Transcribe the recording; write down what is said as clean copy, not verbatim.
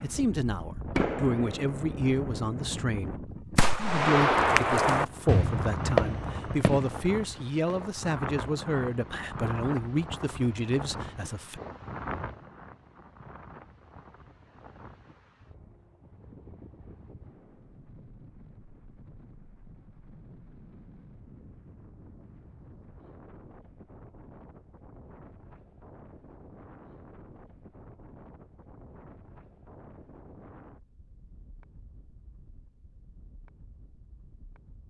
It seemed an hour, during which every ear was on the strain. Probably it was now 4th of that time, before the fierce yell of the savages was heard, but it only reached the fugitives as a